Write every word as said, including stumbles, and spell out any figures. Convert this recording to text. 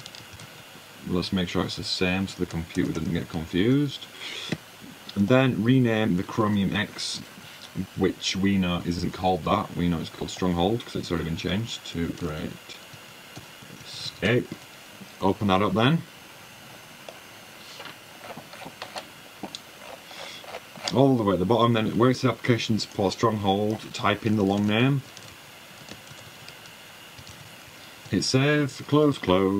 Let's make sure it's the same so the computer doesn't get confused. And then rename the Chromium X, which we know isn't called that. We know it's called Stronghold because it's already been changed to Great Escape. Open that up then. All the way at the bottom then, where it's the application support Stronghold, type in the long name. Hit save, close, close.